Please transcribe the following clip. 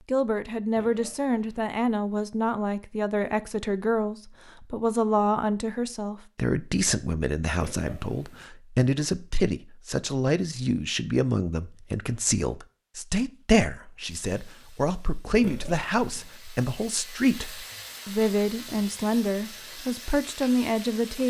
Gilbert had never discerned that Anna was not like the other Exeter girls, but was a law unto herself. There are decent women in the house, I am told, and it is a pity such a light as you should be among them, and concealed. Stay there, she said, or I'll proclaim you to the house and the whole street. Vivid and slender, was perched on the edge of the table.